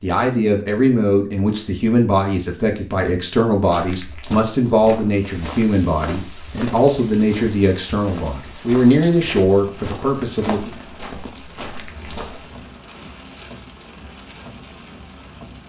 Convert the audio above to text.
The idea of every mode in which the human body is affected by external bodies must involve the nature of the human body and also the nature of the external body. We were nearing the shore for the purpose of looking.